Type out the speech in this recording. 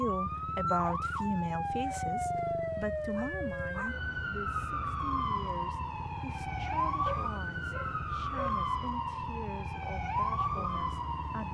about female faces, but to my mind, the 16 years, his childish eyes shine us in tears of bashfulness